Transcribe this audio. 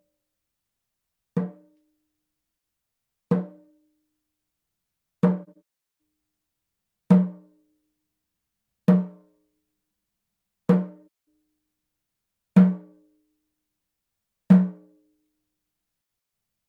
(no speech)